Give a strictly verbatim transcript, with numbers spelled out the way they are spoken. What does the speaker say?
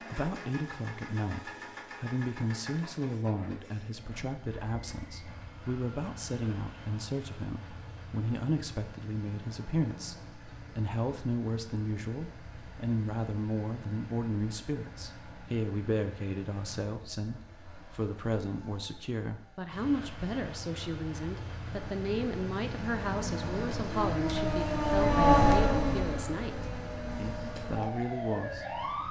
About eight o'clock at night, having become seriously alarmed at his protracted absence, we were about setting out in search of him, when he unexpectedly made his appearance, in health no worse than usual, and in rather more than ordinary spirits. Here we barricaded ourselves, and, for the present, were secure. But how much better, so she reasoned, that the name and might of her house as rulers of Holland should be fulfilled by a brave and fearless knight. That I really was.